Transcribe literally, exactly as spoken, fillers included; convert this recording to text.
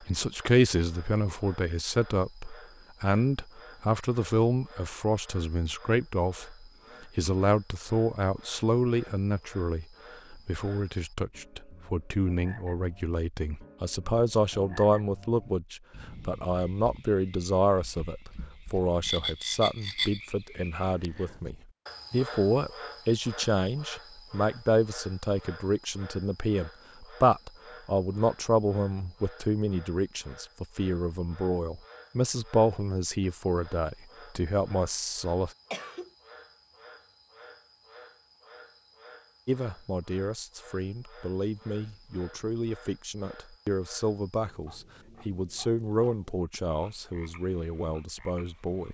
In such cases, the pianoforte is set up and, after the film of frost has been scraped off, is allowed to thaw out slowly and naturally before it is touched for tuning or regulating. I suppose I shall dine with Lutwidge, but I am not very desirous of it, for I shall have Sutton, Bedford and Hardy with me. Therefore, as you change, make Davison take a direction to Nepean, but I would not trouble him with too many directions, for fear of embroil. Missus Bolton is here for a day, to help my solace. Ever, my dearest friend, believe me, your truly affectionate pair of silver buckles. He would soon ruin poor Charles, who is really a well-disposed boy.